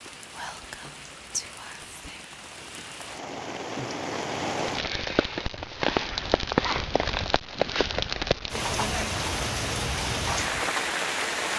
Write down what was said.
Welcome to our fair.